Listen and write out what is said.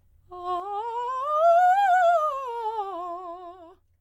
(no speech)